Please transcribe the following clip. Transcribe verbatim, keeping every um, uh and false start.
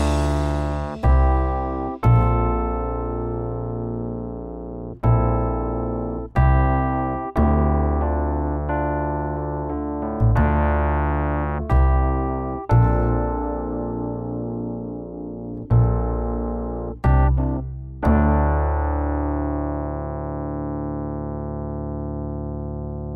(no speech)